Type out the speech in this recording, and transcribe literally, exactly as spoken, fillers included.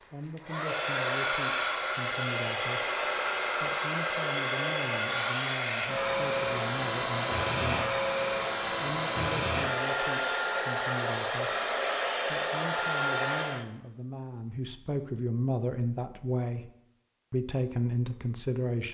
I'm looking just now, repeat intimidated. But can you tell me the name of the man who supposedly never intimidated? I'm looking just now, repeat intimidated. But can you tell me the name of the man who spoke of your mother in that way? Be taken into consideration.